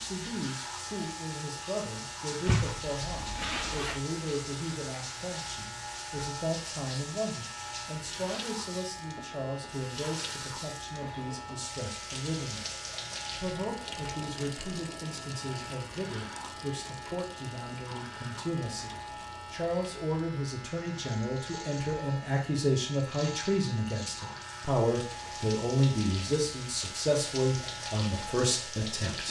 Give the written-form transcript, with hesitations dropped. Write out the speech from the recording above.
To these who in his brother were with beforehand, or believers that he would ask questions, was at that time in London, and strongly solicited Charles to embrace the protection of these distressed and living. Provoked with these repeated instances of vigor which the court demanded contumacy, Charles ordered his Attorney General to enter an accusation of high treason against him. Power could only be resisted successfully on the first attempt.